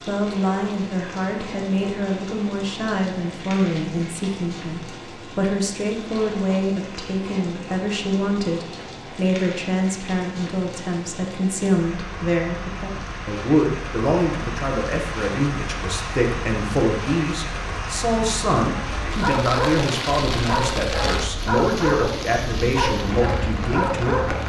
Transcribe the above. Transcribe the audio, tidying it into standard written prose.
Child lying in her heart had made her a little more shy than formerly in seeking him, but her straightforward way of taking whatever she wanted made her transparent little attempts at concealment very pathetic. A wood belonging to the tribe of Ephraim, which was thick and full of bees, Saul's son, he did not hear his father pronounce that curse, nor hear of the approbation the multitude gave to it,